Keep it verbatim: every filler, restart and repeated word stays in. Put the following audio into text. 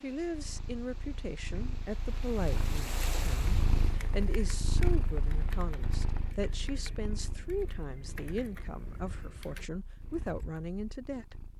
She lives in reputation at the polite town, and is so good an economist that she spends three times the income of her fortune without running into debt.